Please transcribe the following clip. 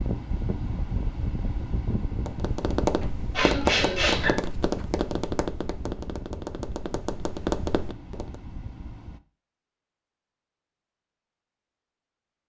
(no speech)